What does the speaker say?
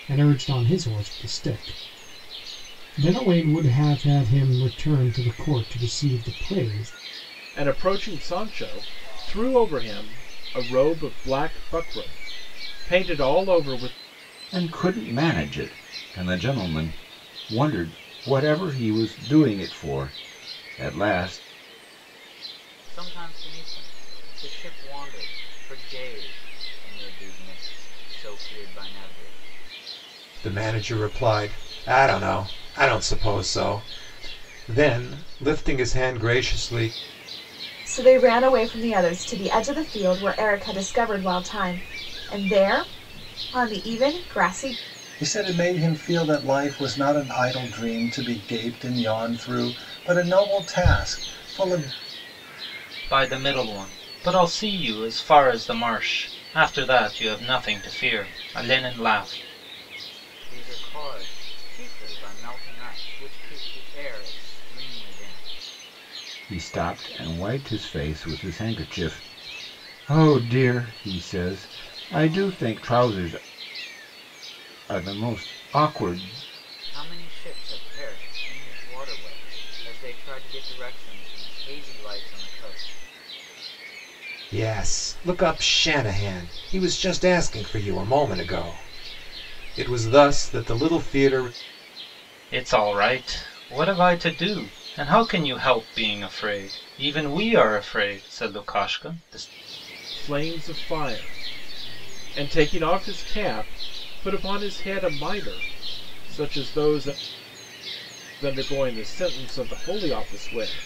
and urged on his horse with a stick. Then Owain would have had him return to the court to receive the praise, and approaching Sancho, threw over him a robe of black buckram, painted all over with, and couldn't manage it, and the gentleman wondered whatever he was doing it for. At last, sometimes beneath them, the ship wandered for days amid these mists, so feared by navigators. The manager replied, "I don't know. I don't suppose so." Then, lifting his hand graciously, so they ran away from the others to the edge of the field where Eric had discovered Wild Thyme, and there, on the even, grassy, he said it made him feel that life was not an idle dream to be gaped and yawned through, but a noble task, full of... By the middle one. But I'll see you as far as the marsh. After that you have nothing to fear. Olenin laughed. These are caused chiefly by melting ice, which keeps the air extremely damp. He stopped and wiped his face with his handkerchief. "Oh dear," he says, "I do think trousers are the most awkward." How many ships have perished in these waterways as they tried to get directions in the hazy lights on the coast? Yes, look up Shanahan. He was just asking for you a moment ago. It was thus that the little theater... It's all right. What have I to do? And how can you help being afraid? Even we are afraid, said Lukashka. Flames of fire. And taking off his cap, put upon his head a mitre, such as those undergoing the sentence of the Holy Office wear.